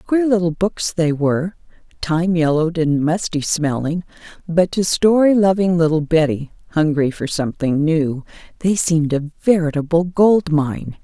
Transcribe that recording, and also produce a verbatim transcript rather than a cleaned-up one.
Queer little books they were, time-yellowed and musty-smelling, but to story-loving little Betty, hungry for something new, they seemed a veritable gold mine.